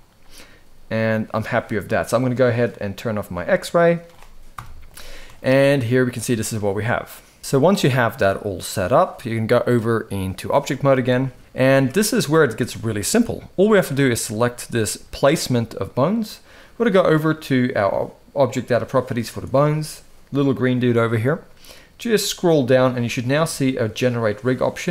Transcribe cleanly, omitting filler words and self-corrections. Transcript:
And I'm happy with that. So I'm going to go ahead and turn off my X-ray. And here we can see this is what we have. So once you have that all set up, you can go over into object mode again. And this is where it gets really simple. All we have to do is select this placement of bones. We're going to go over to our object data properties for the bones, little green dude over here. Just scroll down and you should now see a generate rig option.